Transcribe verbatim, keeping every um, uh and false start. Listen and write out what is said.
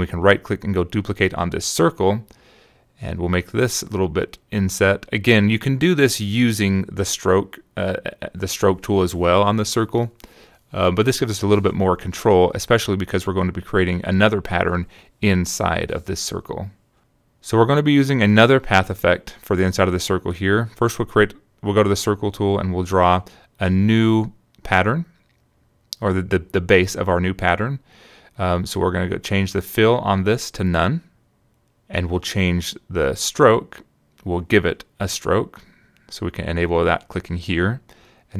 We can right click and go duplicate on this circle, and we'll make this a little bit inset. Again, you can do this using the stroke, uh, the stroke tool as well on the circle, uh, but this gives us a little bit more control, especially because we're going to be creating another pattern inside of this circle. So we're going to be using another path effect for the inside of the circle here. First, we'll create, we'll go to the circle tool and we'll draw a new pattern, or the, the, the base of our new pattern. Um, so we're going to go change the fill on this to none. And we'll change the stroke, we'll give it a stroke, so we can enable that clicking here.